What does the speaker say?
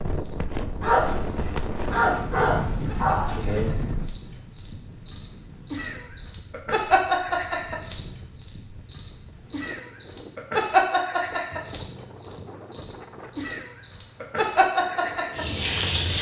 Okay.